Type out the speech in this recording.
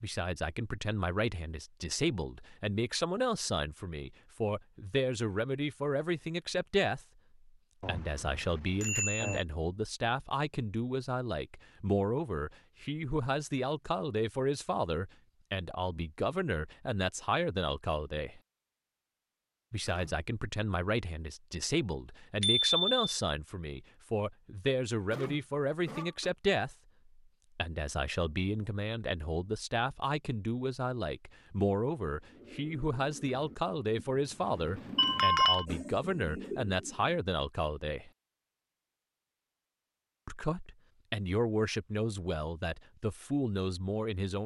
Besides, I can pretend my right hand is disabled and make someone else sign for me, for there's a remedy for everything except death. And as I shall be in command and hold the staff, I can do as I like. Moreover, he who has the alcalde for his father, and I'll be governor, and that's higher than alcalde. Besides, I can pretend my right hand is disabled and make someone else sign for me, for there's a remedy for everything except death. And as I shall be in command and hold the staff, I can do as I like. Moreover, he who has the alcalde for his father, and I'll be governor, and that's higher than alcalde. And your worship knows well that the fool knows more in his own